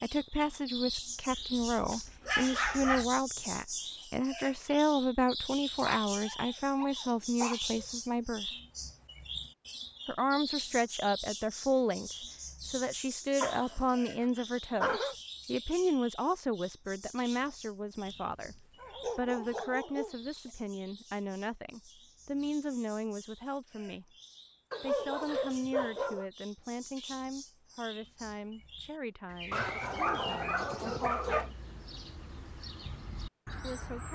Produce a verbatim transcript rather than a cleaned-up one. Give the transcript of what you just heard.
I took passage with Captain Rowe in the schooner Wildcat, and after a sail of about twenty-four hours I found myself near the place of my birth. Her arms were stretched up at their full length, so that she stood upon the ends of her toes. The opinion was also whispered that my master was my father, but of the correctness of this opinion I know nothing. The means of knowing was withheld from me. They seldom come nearer to it than planting time, harvest time, cherry time, spring time, or fall time. It was so